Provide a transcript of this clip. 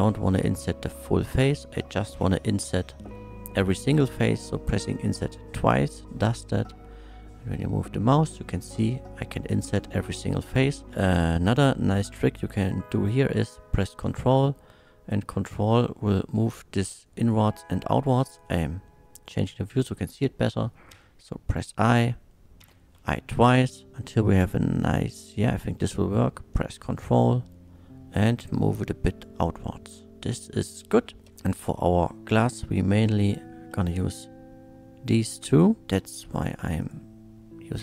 don't want to inset the full face. I just want to inset every single face. So pressing inset twice does that. When you move the mouse, you can see I can inset every single face. Another nice trick you can do here is press Ctrl, and Ctrl will move this inwards and outwards. I am changing the view so you can see it better. So press I twice until we have a nice, I think this will work. Press Ctrl and move it a bit outwards. This is good. And for our glass, we mainly gonna use these two. That's why I'm